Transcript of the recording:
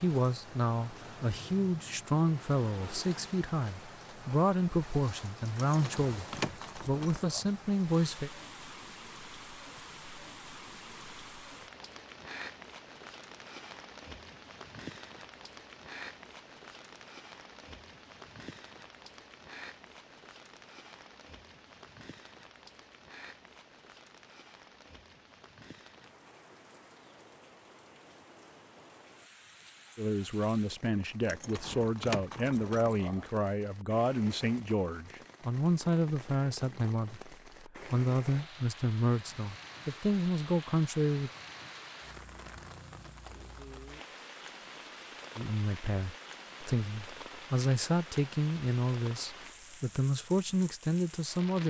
He was now a huge, strong fellow of 6 feet high, broad in proportions and round-shouldered, but with a simpering boy's face. Sailors were on the Spanish deck with swords out and the rallying cry of God and St. George. On one side of the fire sat my mother, on the other Mr. Murdstone. If things must go contrary with my parent, thinking, as I sat taking in all this, that the misfortune extended to some other